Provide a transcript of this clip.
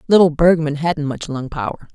Little Bergman hadn't much lung power.